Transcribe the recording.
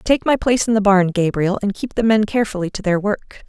Take my place in the barn, Gabriel, and keep the men carefully to their work.